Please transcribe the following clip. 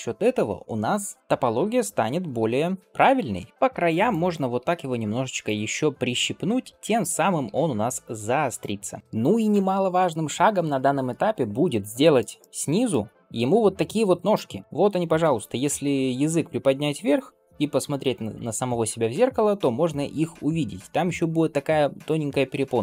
За счет этого у нас топология станет более правильной. По краям можно вот так его немножечко еще прищипнуть, тем самым он у нас заострится. Ну и немаловажным шагом на данном этапе будет сделать снизу ему вот такие вот ножки. Вот они, пожалуйста, если язык приподнять вверх и посмотреть на самого себя в зеркало, то можно их увидеть. Там еще будет такая тоненькая перепонка.